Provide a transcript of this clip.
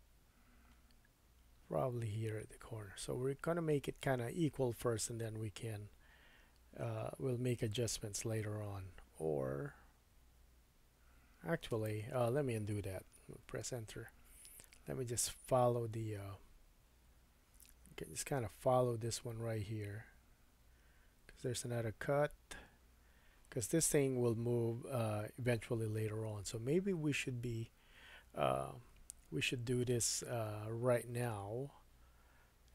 probably here at the corner. So we're gonna make it kind of equal first, and then we can we'll make adjustments later on. Or actually let me undo that. Press enter. Let me just follow the just kind of follow this one right here, because there's another cut, because this thing will move eventually later on. So maybe we should be we should do this right now,